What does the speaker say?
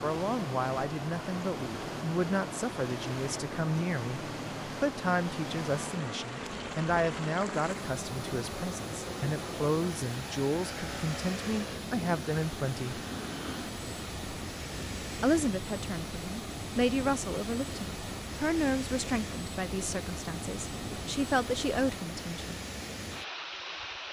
For a long while I did nothing but weep, and would not suffer the genius to come near me. But time teaches us submission, and I have now got accustomed to his presence, and if clothes and jewels could content me, I have them in plenty. Elizabeth had turned from him. Lady Russell overlooked him. Her nerves were strengthened by these circumstances. She felt that she owed him attention.